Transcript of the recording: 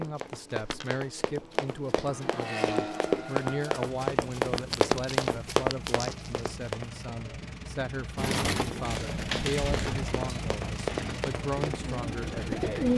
Up the steps, Mary skipped into a pleasant living room, where near a wide window that was letting the flood of light from the setting sun sat her fine-looking father, pale after his long illness, but growing stronger every day.